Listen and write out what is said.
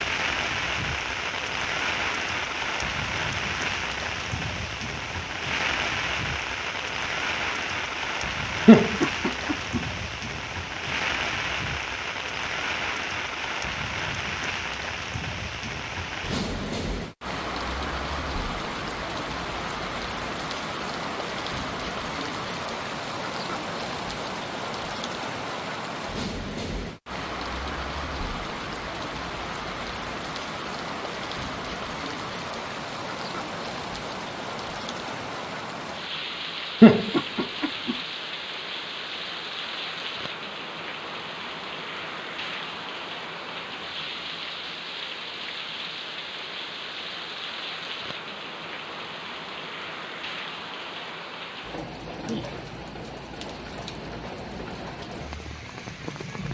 (no speech)